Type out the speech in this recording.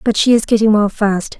but she is getting well fast.